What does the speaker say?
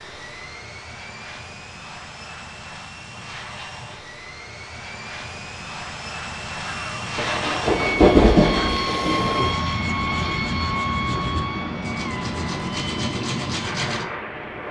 (no speech)